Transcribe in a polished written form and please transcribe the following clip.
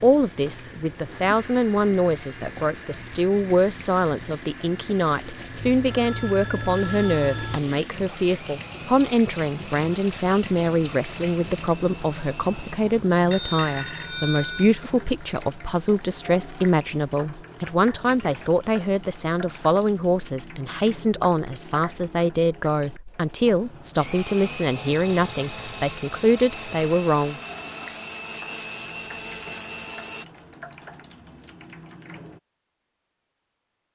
All of this, with the 1,001 noises that broke the still worse silence of the inky night, soon began to work upon her nerves and make her fearful. Upon entering, Brandon found Mary wrestling with the problem of her complicated male attire, the most beautiful picture of puzzled distress imaginable. At one time they thought they heard the sound of following horses, and hastened on as fast as they dared go, until, stopping to listen and hearing nothing, they concluded they were wrong.